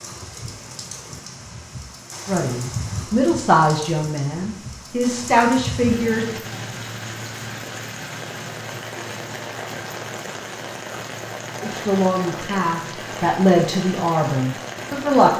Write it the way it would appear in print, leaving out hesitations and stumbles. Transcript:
Ruddy, middle-sized young man, his stoutish figure along the path that led to the arbor, but reluctant.